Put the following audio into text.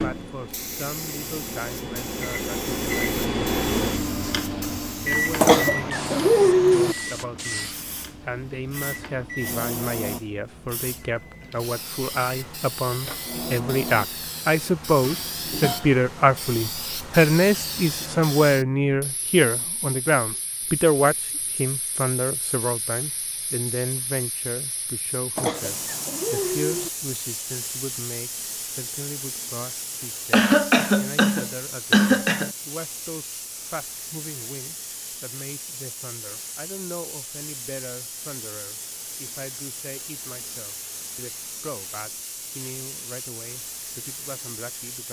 but for some little time when there was about me, and they must have divined my idea, for they kept a watchful eye upon every act. I suppose, said Peter artfully, her nest is somewhere near here on the ground. Peter watched him thunder several times, and then ventured to show himself. The fierce resistance he would make certainly would cross his head, and I shuddered at the thought. It was those fast-moving wings that made the thunder. I don't know of any better thunderer, if I do say it myself, the crow, but he knew right away that it was unlucky because